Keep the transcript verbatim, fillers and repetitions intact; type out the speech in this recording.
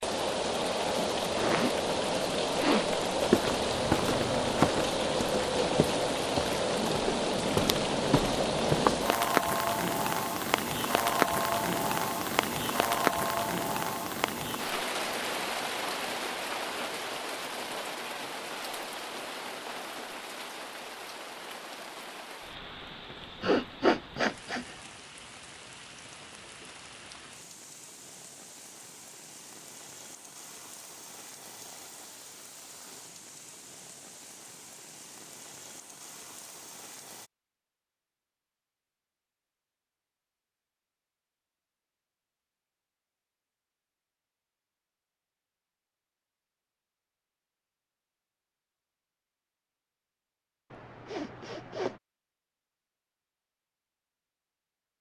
(no speech)